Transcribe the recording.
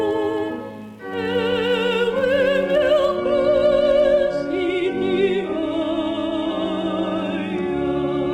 (no speech)